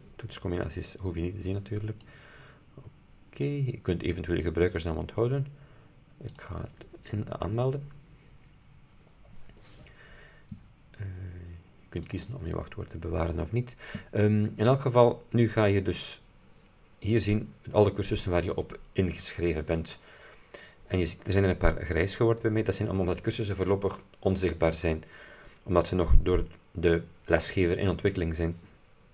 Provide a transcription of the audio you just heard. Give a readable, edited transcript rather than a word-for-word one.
Toetscombinaties hoef je niet te zien natuurlijk. Oké, je kunt eventuele gebruikersnaam onthouden. Ik ga het aanmelden. Je kunt kiezen om je wachtwoord te bewaren of niet. In elk geval, nu ga je dus hier zien alle cursussen waar je op ingeschreven bent. En je ziet, er zijn er een paar grijs geworden bij mij. Dat zijn omdat cursussen voorlopig onzichtbaar zijn. Omdat ze nog door de lesgever in ontwikkeling zijn.